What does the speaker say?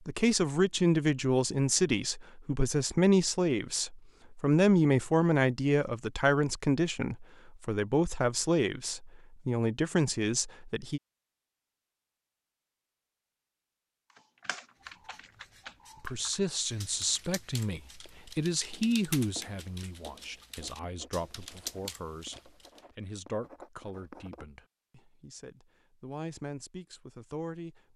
The case of rich individuals in cities who possess many slaves. From them you may form an idea of the tyrant's condition, for they both have slaves. The only difference is that he persists in suspecting me. It is he who is having me watched. His eyes dropped before hers, and his dark color deepened. He said, "The wise man speaks with authority,